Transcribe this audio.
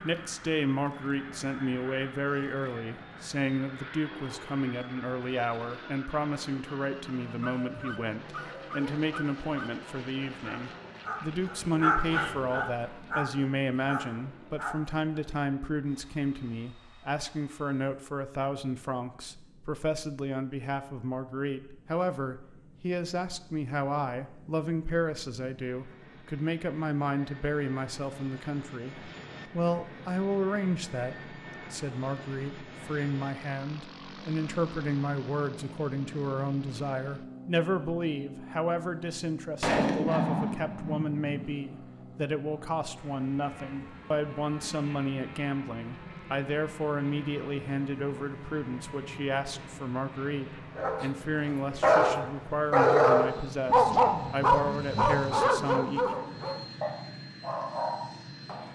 Next day, Marguerite sent me away very early, saying that the Duke was coming at an early hour, and promising to write to me the moment he went, and to make an appointment for the evening. The Duke's money paid for all that, as you may imagine, but from time to time Prudence came to me, asking for a note for 1,000 francs, professedly on behalf of Marguerite. However, he has asked me how I, loving Paris as I do, could make up my mind to bury myself in the country. "Well, I will arrange that," said Marguerite, freeing my hand, and interpreting my words according to her own desire. "Never believe, however disinterested the love of a kept woman may be, that it will cost one nothing. I had won some money at gambling. I therefore immediately handed over to Prudence what she asked for Marguerite, and fearing lest she should require more than I possessed, I borrowed at Paris some equal.